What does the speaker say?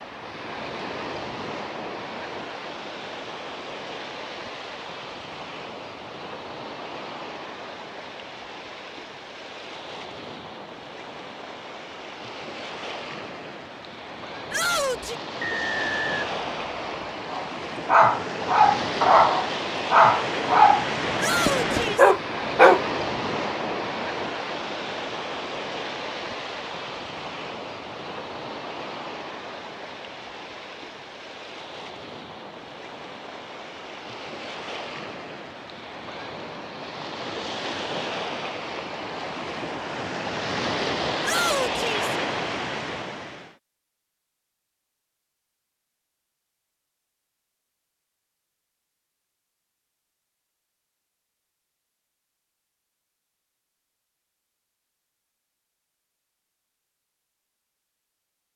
(no speech)